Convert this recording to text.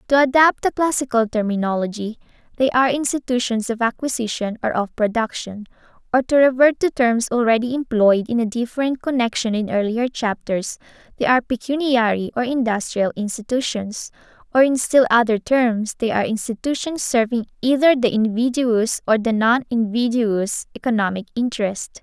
To adapt to classical terminology, they are institutions of acquisition or of production, or to revert to terms already employed in a different connection in earlier chapters, they are pecuniary or industrial institutions, or in still other terms, they are institutions serving either the invidious or the non-invidious economic interest.